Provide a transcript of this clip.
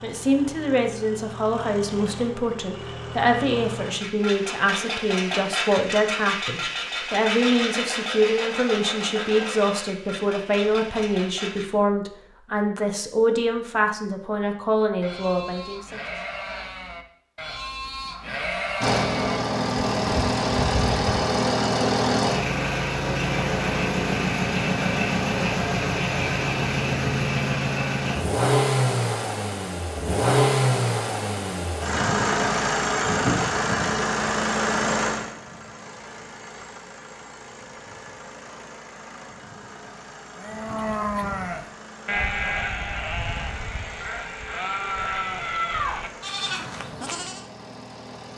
It seemed to the residents of Hollow House most important that every effort should be made to ascertain just what did happen, that every means of securing information should be exhausted before a final opinion should be formed, and this odium fastened upon a colony of law-abiding citizens.